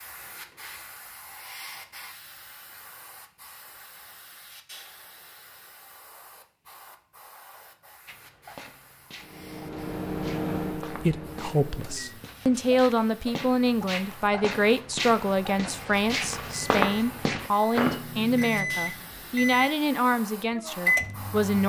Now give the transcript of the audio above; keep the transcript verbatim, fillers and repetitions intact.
It is hopeless. Entailed on the people in England by the great struggle against France, Spain, Holland, and America, united in arms against her, was enormous.